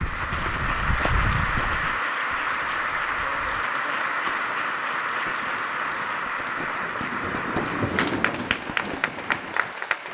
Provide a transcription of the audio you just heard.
(no speech)